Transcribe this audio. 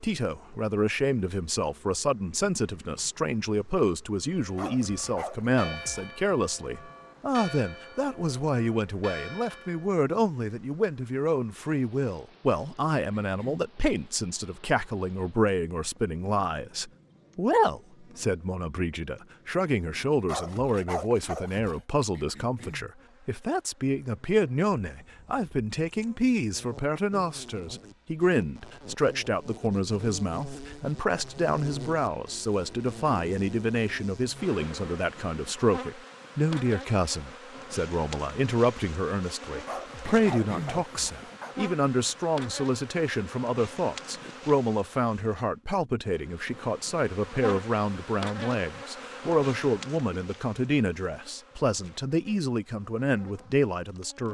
Tito, rather ashamed of himself for a sudden sensitiveness strangely opposed to his usual easy self-command, said carelessly, "Ah, then, that was why you went away, and left me word only that you went of your own free will." "Well, I am an animal that paints instead of cackling or braying or spinning lies." "Well," said Monna Brigida, shrugging her shoulders and lowering her voice with an air of puzzled discomfiture, "if that's being a Piagnone, I've been taking peas for paternosters." He grinned, stretched out the corners of his mouth, and pressed down his brows so as to defy any divination of his feelings under that kind of stroking. "No, dear cousin," said Romola, interrupting her earnestly. "Pray do not talk so." Even under strong solicitation from other thoughts, Romola found her heart palpitating if she caught sight of a pair of round brown legs, or of a short woman in the contadina dress, pleasant, and they easily come to an end with daylight and the stir